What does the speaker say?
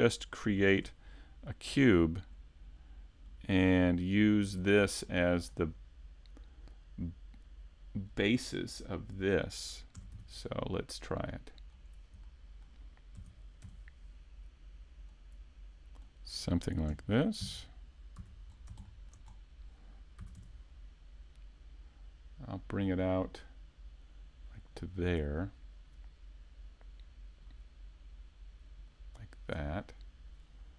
just create a cube and use this as the basis of this. So let's try it. Something like this. I'll bring it out like to there, like that.